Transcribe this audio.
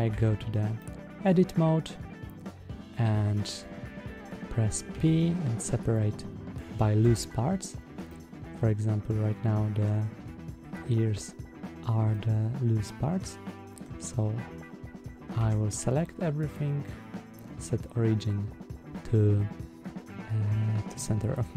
I go to the edit mode and press P and separate by loose parts. For example, right now the ears are the loose parts, so I will select everything, set origin to center of